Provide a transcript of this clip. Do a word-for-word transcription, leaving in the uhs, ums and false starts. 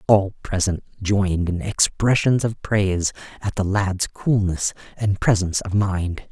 All present joined in expressions of praise at the lad's coolness and presence of mind.